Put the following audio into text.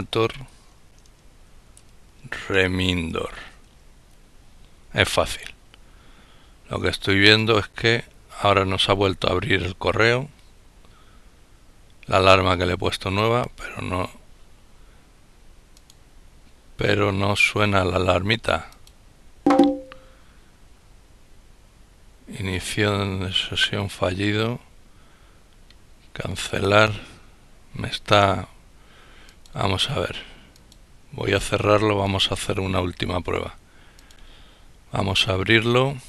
remindor. Es fácil. Lo que estoy viendo es que ahora nos ha vuelto a abrir el correo, la alarma que le he puesto nueva, pero no suena la alarmita. Inicio de sesión fallido, cancelar, vamos a ver, voy a cerrarlo, vamos a hacer una última prueba, vamos a abrirlo.